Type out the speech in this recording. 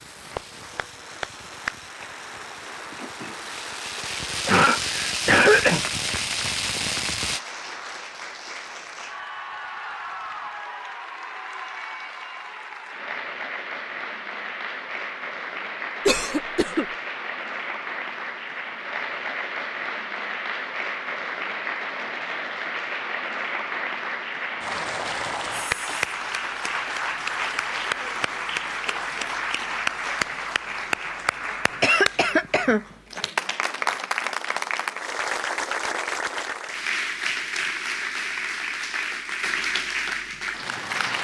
(no speech)